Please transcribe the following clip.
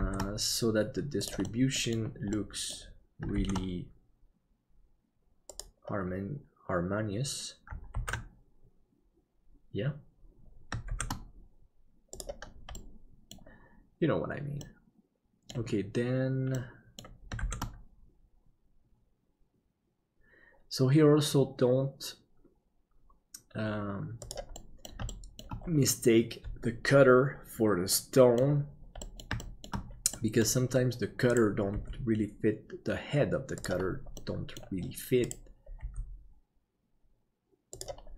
so that the distribution looks really harmonious. Yeah, you know what I mean. Okay, then so here also don't mistake the cutter for the stone, because sometimes the cutter don't really fit, the head of the cutter don't really fit.